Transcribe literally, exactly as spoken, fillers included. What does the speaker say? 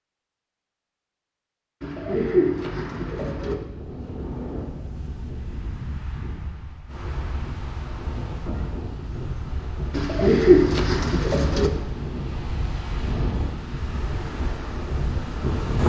(no speech)